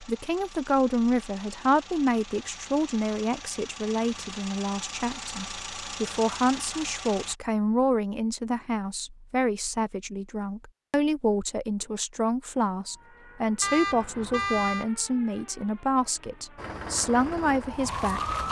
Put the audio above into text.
The King of the Golden River had hardly made the extraordinary exit related in the last chapter, before Hans and Schwartz came roaring into the house, very savagely drunk. Holy water into a strong flask, and 2 bottles of wine and some meat in a basket, slung them over his back,